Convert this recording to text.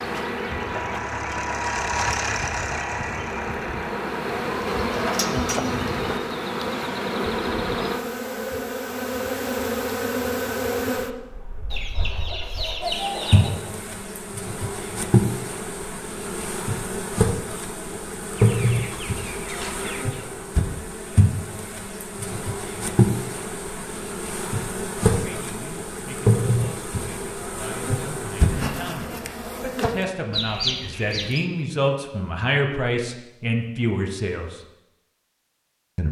Test of Monopoly is that a game results from a higher price and fewer sales.